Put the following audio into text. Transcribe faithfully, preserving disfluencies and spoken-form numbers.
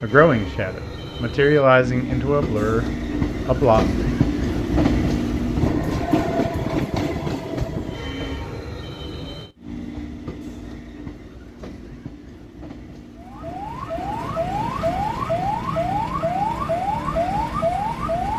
A growing shadow, materializing into a blur, a blob.